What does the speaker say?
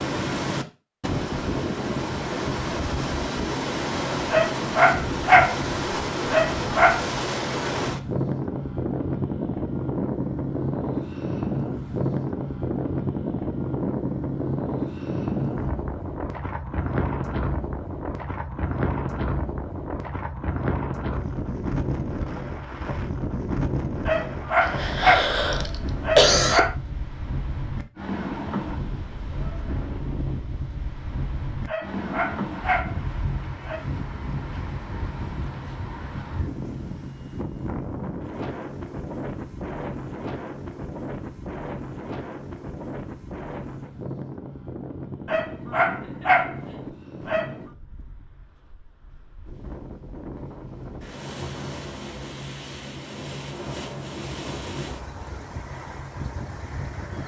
(no speech)